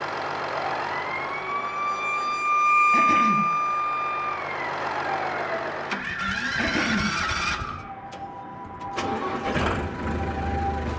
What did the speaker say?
(no speech)